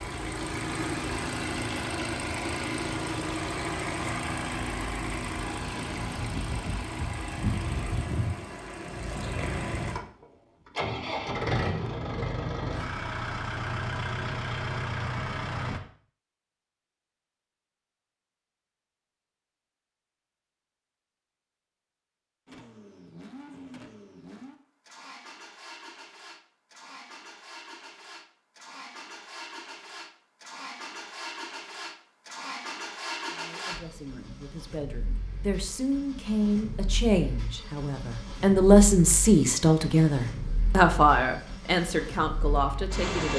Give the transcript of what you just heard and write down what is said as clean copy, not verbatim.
Dressing room with his bedroom. There soon came a change, however, and the lessons ceased altogether. "A fire," answered Count Galofta, taking it